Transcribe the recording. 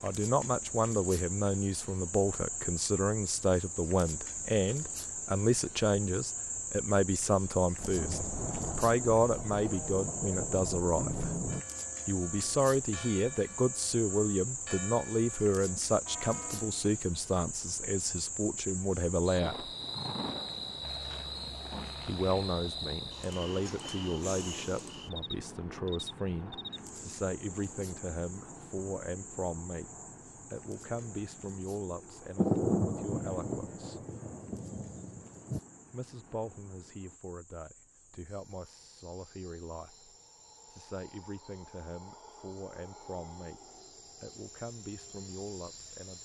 I do not much wonder we have no news from the Baltic, considering the state of the wind, and, unless it changes, it may be sometime first. Pray God it may be good when it does arrive. You will be sorry to hear that good Sir William did not leave her in such comfortable circumstances as his fortune would have allowed. He well knows me, and I leave it to your ladyship, my best and truest friend, to say everything to him for and from me. It will come best from your lips and adorned with your eloquence. Mrs. Bolton is here for a day, to help my solitary life, to say everything to him for and from me. It will come best from your lips and